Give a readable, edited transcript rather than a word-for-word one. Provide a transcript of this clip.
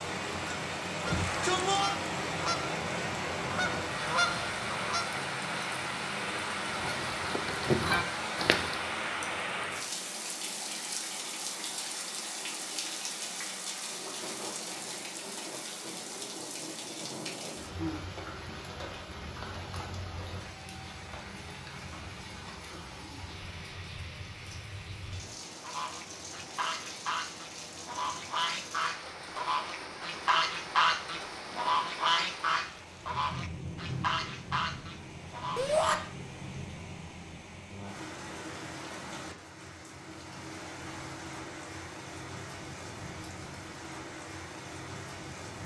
(no speech)